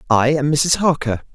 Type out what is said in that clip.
I am Mrs. Harker.